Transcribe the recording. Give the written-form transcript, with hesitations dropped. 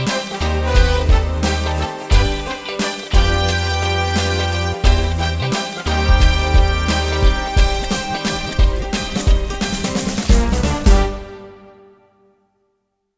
(no speech)